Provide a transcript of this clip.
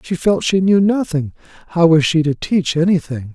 She felt she knew nothing. How was she to teach anything?